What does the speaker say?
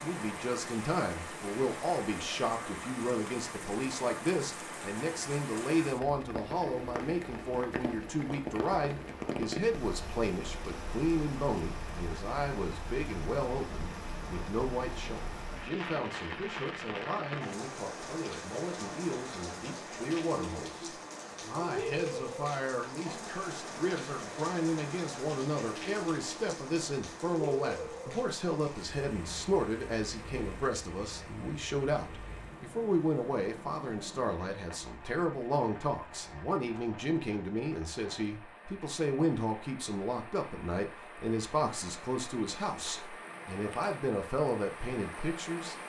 You'd be just in time, for we'll all be shocked if you run against the police like this, and next thing to lay them onto the hollow by making for it when you're too weak to ride. His head was plainish, but clean and bony, and his eye was big and well open, with no white showing. Jim found some fish hooks and a line, and we caught plenty of mullet and eels in the deep, clear water holes. My head's afire. These cursed ribs are grinding against one another every step of this infernal ladder. The horse held up his head and snorted as he came abreast of us, and we showed out. Before we went away, Father and Starlight had some terrible long talks. One evening, Jim came to me and says people say Windhall keeps him locked up at night in his boxes close to his house. And if I'd been a fellow that painted pictures,